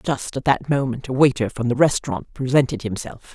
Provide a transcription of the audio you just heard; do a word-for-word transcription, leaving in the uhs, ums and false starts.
Just at that moment, a waiter from the restaurant presented himself.